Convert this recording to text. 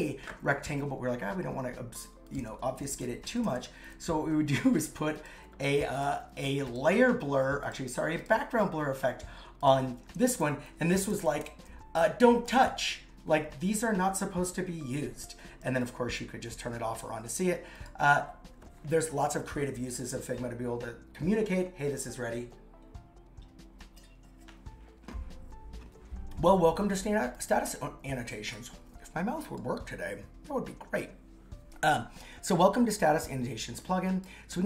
rectangle, but we're like, we don't want to, you know, obfuscate it too much. So what we would do is put a layer blur, actually, sorry, a background blur effect on this one. And this was like, don't touch. Like, these are not supposed to be used. And then of course you could just turn it off or on to see it. There's lots of creative uses of Figma to be able to communicate, hey, this is ready. Well, welcome to status annotations. If my mouth would work today, that would be great. So welcome to Status Annotations plugin. So